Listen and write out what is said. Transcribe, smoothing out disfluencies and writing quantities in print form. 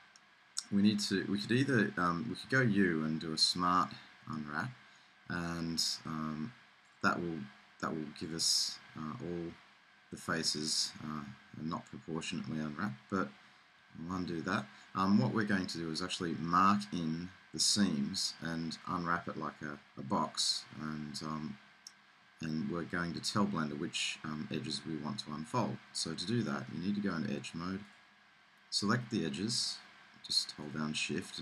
we could go U and do a smart unwrap, and that will give us all the faces not proportionately unwrapped, but we'll undo that. What we're going to do is actually mark in the seams and unwrap it like a box, and we're going to tell Blender which edges we want to unfold. So to do that, you need to go into Edge Mode, select the edges, just hold down Shift